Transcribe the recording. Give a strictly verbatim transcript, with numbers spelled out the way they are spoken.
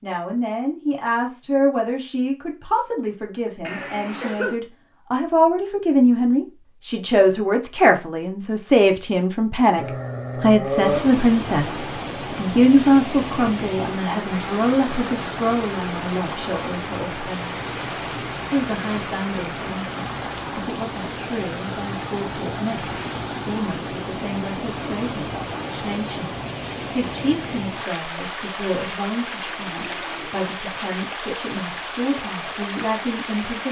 Now and then he asked her whether she could possibly forgive him, and she answered, "I have already forgiven you, Henry." She chose her words carefully, and so saved him from panic. I had said to the princess, "The universe will crumble and the heavens roll up as a scroll, and my love shall alter all things." It was the highest standard of innocence. If it wasn't true, then I swore to admit, almost with the same breath he exposed me to such nation. His chief concern was to draw advantage from it by the pretence which it might afford her, to drag him into the